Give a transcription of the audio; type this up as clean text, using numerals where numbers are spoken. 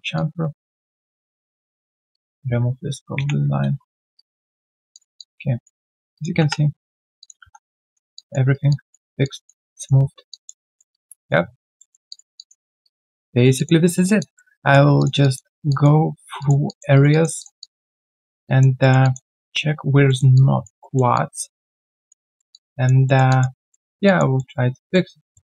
jumper. Remove this probably line. Okay, as you can see, everything fixed, smoothed. Yep. Basically this is it. I will just go through areas and check where's not quads, and yeah, I will try to fix it.